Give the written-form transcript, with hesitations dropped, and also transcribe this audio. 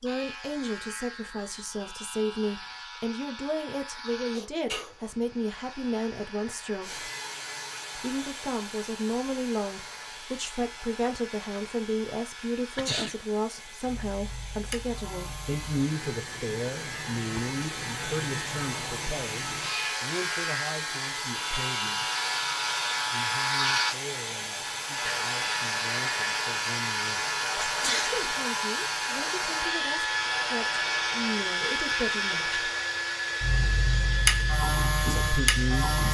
You're an angel to sacrifice yourself to save me, and your doing it the way you did has made me a happy man at one stroke. Even the thumb was abnormally long, which fact prevented the hand from being as beautiful as it was, somehow, unforgettable. Thanking you for the fair, manly, and courteous terms proposed, and for the high compliment paid me. And having a fair and keep it out and ransom for 1 year. Thank you. Will you consider that? But no, it is better not.